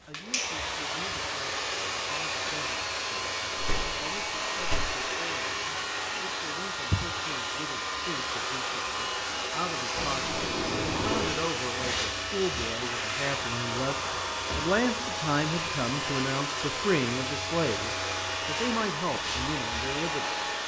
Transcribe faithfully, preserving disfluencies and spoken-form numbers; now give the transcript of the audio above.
I usually out of the closet, pounded over like a schoolboy with a half line left. At last the time had come to announce the freeing of the slaves, that they might help in winning their liberty.